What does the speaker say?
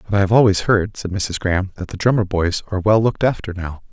"But I have always heard," said Mrs. Graham, "that the Drummer boys are well looked after now."